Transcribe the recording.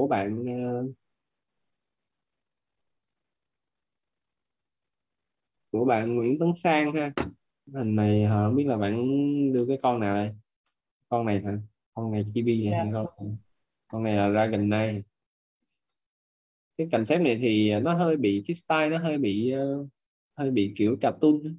của bạn Nguyễn Tấn Sang ha. Hình này không biết là bạn đưa cái con nào đây? Con này hả? Con này chibi này hay con này là Dragon Knight. Cái concept này thì nó hơi bị cái style nó hơi bị kiểu cartoon.